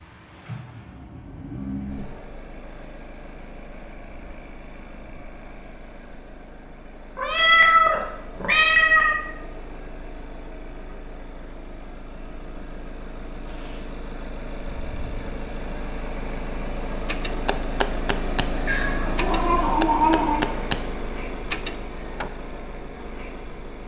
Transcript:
(no speech)